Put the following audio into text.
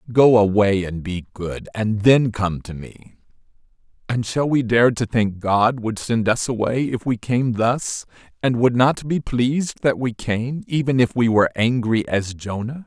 Go away and be good, and then come to me. And shall we dare to think God would send us away if we came thus, and would not be pleased that we came, even if we were angry as Jonah?